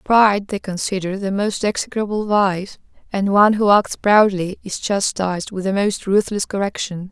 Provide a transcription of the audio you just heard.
Pride they consider the most execrable vice, and one who acts proudly is chastised with the most ruthless correction.